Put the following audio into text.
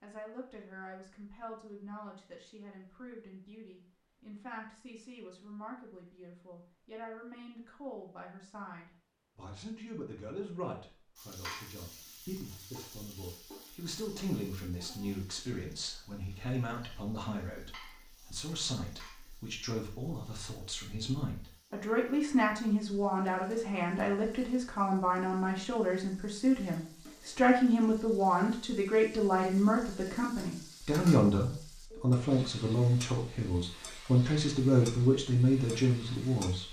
As I looked at her, I was compelled to acknowledge that she had improved in beauty. In fact, CC was remarkably beautiful, yet I remained cold by her side. "I listen to you, but the girl is right," cried old Sir John, beating his fist on the board. He was still tingling from this new experience when he came out upon the high road and saw a sight which drove all other thoughts from his mind. Adroitly snatching his wand out of his hand, I lifted his Columbine on my shoulders and pursued him, striking him with the wand to the great delight and mirth of the company. Down yonder, on the flanks of the long chalk hills, one traces the road by which they made their journeys to the wars.